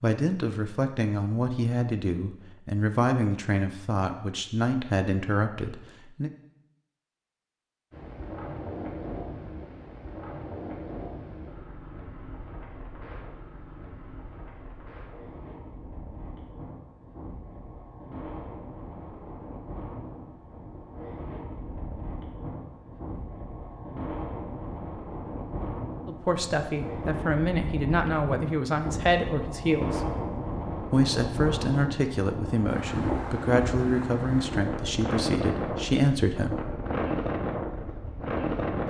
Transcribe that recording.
By dint of reflecting on what he had to do, and reviving the train of thought which night had interrupted, Poor Stuffy, that for a minute he did not know whether he was on his head or his heels. Voice at first inarticulate with emotion, but gradually recovering strength as she proceeded, she answered him.